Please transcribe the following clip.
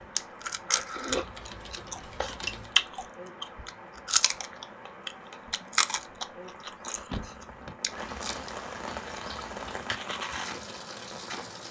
(no speech)